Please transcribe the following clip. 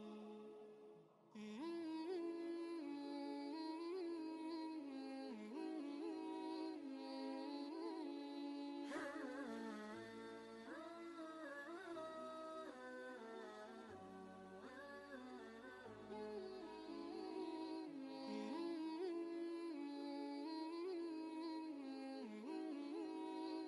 (no speech)